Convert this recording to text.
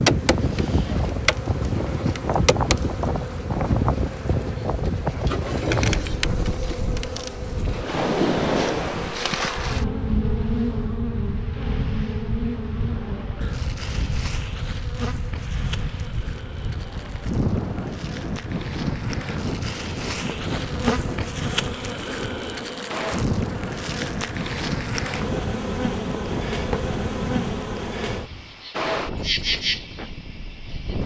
(no speech)